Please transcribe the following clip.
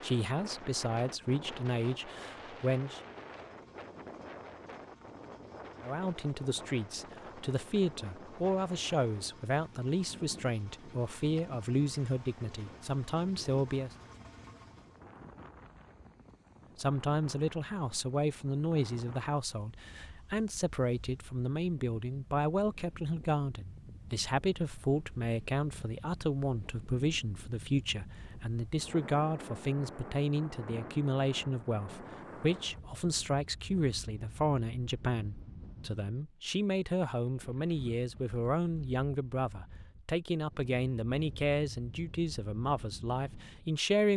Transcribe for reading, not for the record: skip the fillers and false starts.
She has, besides, reached an age when she go out into the streets, to the theatre or other shows without the least restraint or fear of losing her dignity. Sometimes there will be sometimes a little house away from the noises of the household and separated from the main building by a well-kept little garden. This habit of thought may account for the utter want of provision for the future and the disregard for things pertaining to the accumulation of wealth, which often strikes curiously the foreigner in Japan. To them, she made her home for many years with her own younger brother, taking up again the many cares and duties of a mother's life in sharing